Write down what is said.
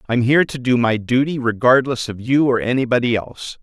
I'm here to do my duty regardless of you or anybody else.